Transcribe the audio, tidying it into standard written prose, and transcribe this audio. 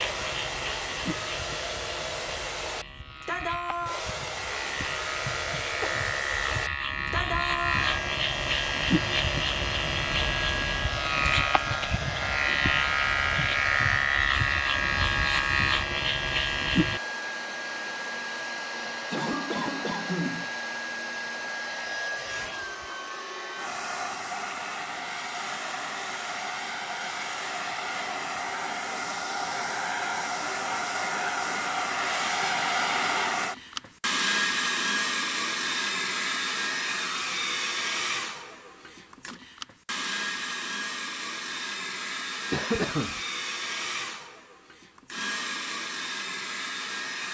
Ta-da! Ta-da!